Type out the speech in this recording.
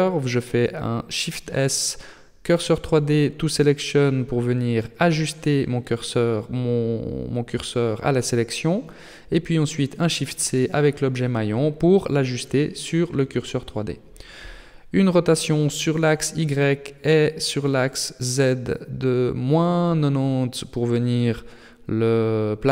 Je fais un Shift S, curseur 3D to selection pour venir ajuster mon curseur à la sélection. Et puis ensuite un Shift C avec l'objet maillon pour l'ajuster sur le curseur 3D. Une rotation sur l'axe Y et sur l'axe Z de -90 pour venir le placer